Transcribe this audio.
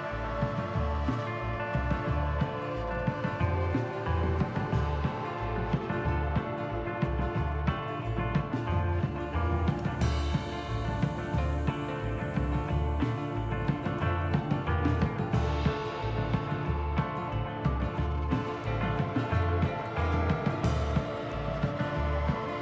(no speech)